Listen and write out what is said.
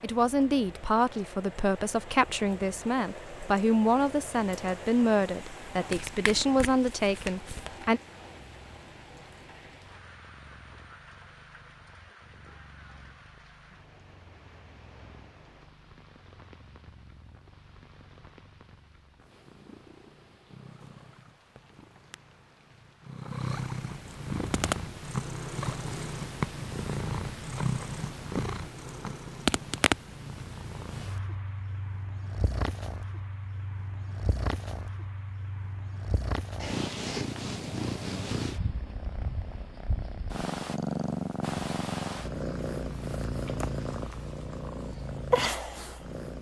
It was indeed partly for the purpose of capturing this man, by whom one of the Senate had been murdered, that the expedition was undertaken, and